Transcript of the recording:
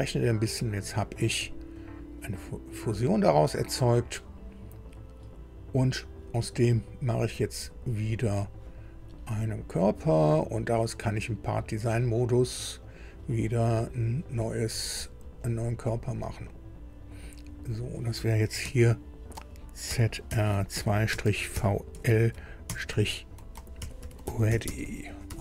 Rechnet ein bisschen. Jetzt habe ich eine Fusion daraus erzeugt. Und aus dem mache ich jetzt wieder einen Körper. Und daraus kann ich im Part Design Modus wieder einen neuen Körper machen. So, das wäre jetzt hier ZR2-VL-Ready.